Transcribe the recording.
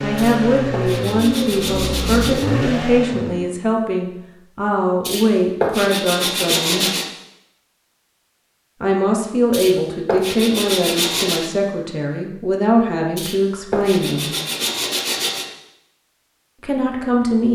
I have with me one who both perfectly and patiently is helping. "I'll wait," cried Garth suddenly. "I must feel able to dictate my letters to my secretary without having to explain them. You cannot come to me